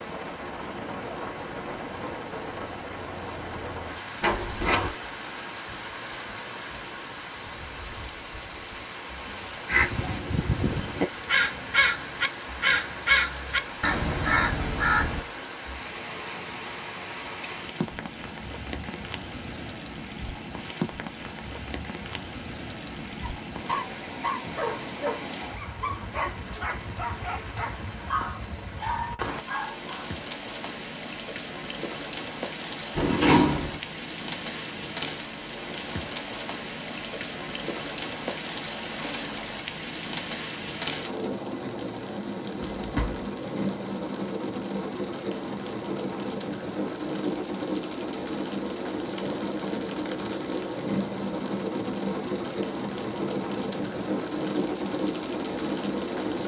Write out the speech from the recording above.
(no speech)